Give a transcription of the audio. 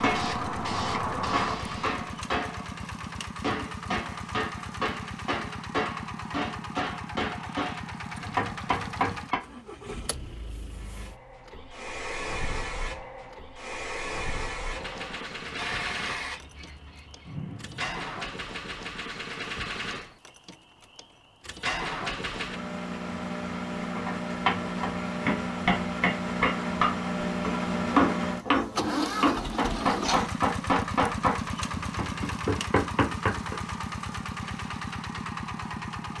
(no speech)